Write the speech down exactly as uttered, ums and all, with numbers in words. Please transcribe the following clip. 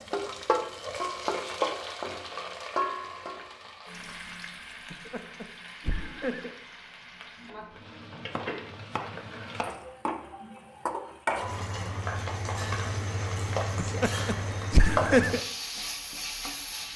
(no speech)